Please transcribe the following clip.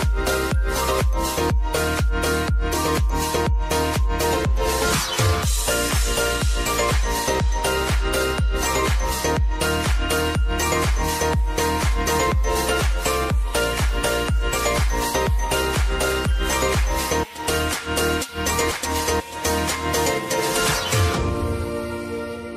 (no speech)